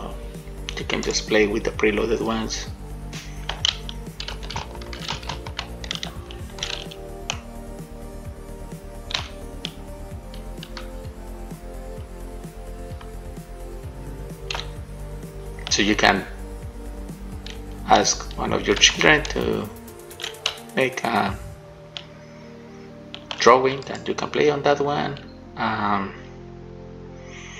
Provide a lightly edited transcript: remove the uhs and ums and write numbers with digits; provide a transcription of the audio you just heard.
You can just play with the preloaded ones. So you can ask one of your children to make a drawing and you can play on that one.